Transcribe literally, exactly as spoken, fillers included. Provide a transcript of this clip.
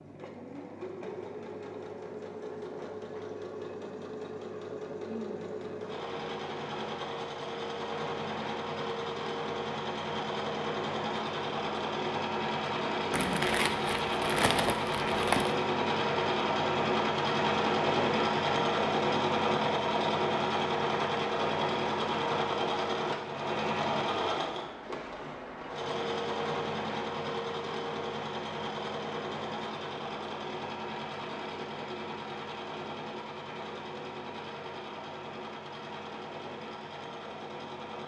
(no speech)